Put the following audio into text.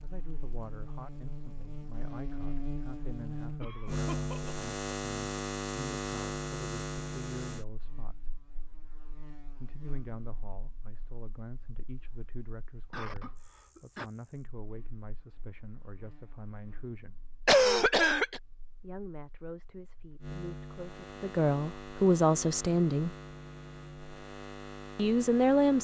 As I drew the water hot instantly, my eye caught, half in and half out of the water, peculiar yellow spots. Continuing down the hall, I stole a glance into each of the 2 directors' quarters, but saw nothing to awaken my suspicion or justify my intrusion. Young Matt rose to his feet and moved closer to the girl, who was also standing. Ewes and their lambs